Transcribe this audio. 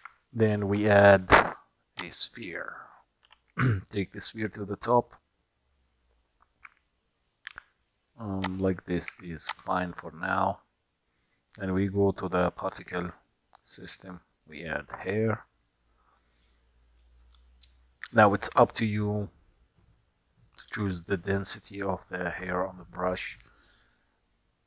Then we add a sphere. Take the sphere to the top. Like this is fine for now. Then we go to the particle system. We add hair. Now it's up to you to choose the density of the hair on the brush.